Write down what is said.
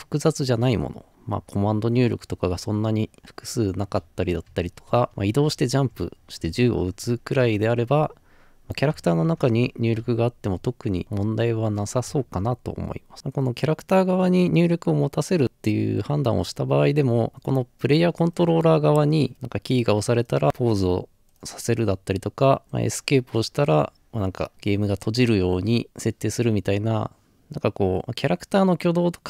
複雑じゃないもの、コマンド入力とかがそんなに複数なかったりだったりとか、移動してジャンプして銃を撃つくらいであれば、キャラクターの中に入力があっても特に問題はなさそうかなと思います。このキャラクター側に入力を持たせるっていう判断をした場合でも、このプレイヤーコントローラー側にキーが押されたらポーズをさせるだったりとか、エスケープをしたらゲームが閉じるように設定するみたいな、キャラクターの挙動と